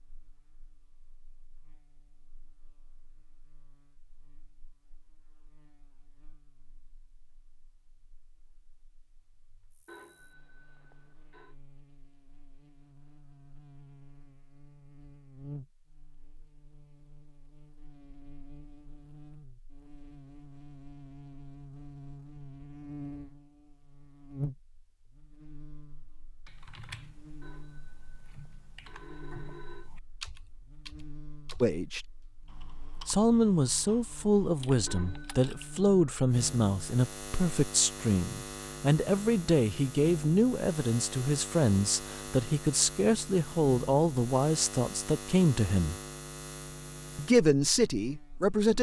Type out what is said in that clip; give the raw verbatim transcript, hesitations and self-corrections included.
Waged. Solomon was so full of wisdom that it flowed from his mouth in a perfect stream, and every day he gave new evidence to his friends that he could scarcely hold all the wise thoughts that came to him. Given city represented